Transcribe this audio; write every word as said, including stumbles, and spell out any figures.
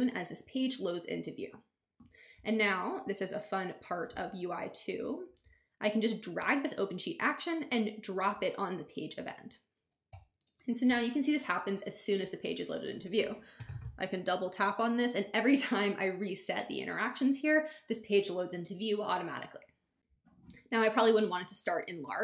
as this page loads into view. And now this is a fun part of U I two. I can just drag this open sheet action and drop it on the page event. And so now you can see this happens as soon as the page is loaded into view. I can double tap on this, and every time I reset the interactions here, this page loads into view automatically. Now I probably wouldn't want it to start in large.